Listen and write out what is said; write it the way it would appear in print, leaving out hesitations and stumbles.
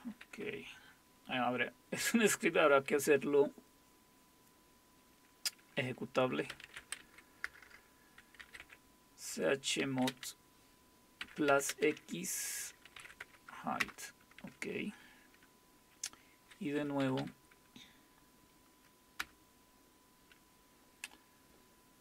Ok. Abre. Es un script, habrá que hacerlo ejecutable. chmod +x height. Ok. Y de nuevo